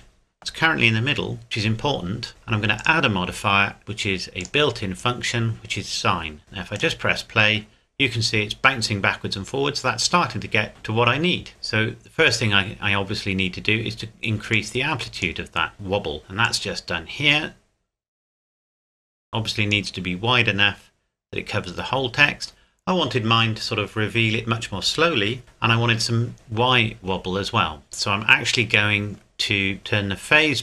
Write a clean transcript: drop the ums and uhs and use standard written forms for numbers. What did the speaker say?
It's currently in the middle, which is important, and I'm going to add a modifier which is a built-in function, which is sine. Now if I just press play, you can see it's bouncing backwards and forwards. That's starting to get to what I need. So the first thing I obviously need to do is to increase the amplitude of that wobble, and that's just done here. Obviously needs to be wide enough that it covers the whole text. I wanted mine to sort of reveal it much more slowly, and I wanted some Y wobble as well. So I'm actually going to turn the phase